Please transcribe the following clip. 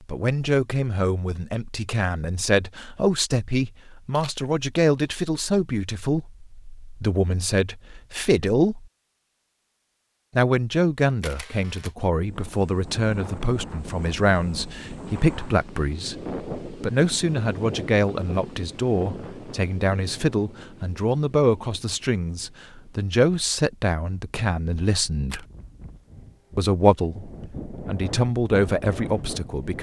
But when Joe came home with an empty can and said, "Oh, Steppy, Master Roger Gale did fiddle so beautiful," the woman said, "Fiddle?" Now when Joe Gander came to the quarry before the return of the postman from his rounds, he picked blackberries. But no sooner had Roger Gale unlocked his door, taken down his fiddle, and drawn the bow across the strings, than Joe set down the can and listened. It was a waddle, and he tumbled over every obstacle because